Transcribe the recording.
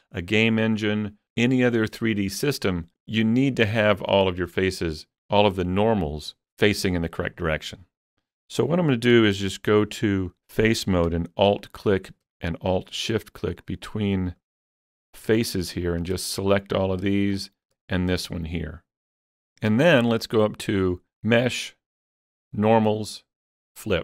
a game engine, any other 3D system, you need to have all of your faces, all of the normals facing in the correct direction. So what I'm going to do is just go to face mode and Alt-click and Alt-Shift-click between faces here and just select all of these and this one here. And then let's go up to Mesh, Normals, Flip.